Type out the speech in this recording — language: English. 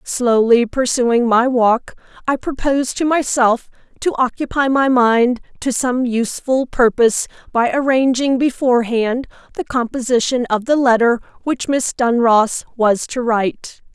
Slowly pursuing my walk, I proposed to myself to occupy my mind to some useful purpose by arranging beforehand the composition of the letter which Miss Dunross was to write.